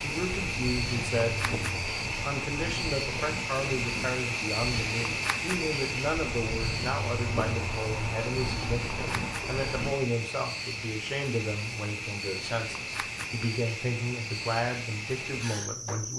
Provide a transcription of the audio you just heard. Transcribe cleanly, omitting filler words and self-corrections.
We're confused, he said, on condition that the French army retires beyond the Navy. He knew that none of the words now uttered by Napoleon had any significance, and that Napoleon himself would be ashamed of them when he came to his senses. He began thinking of the glad, vindictive moment when he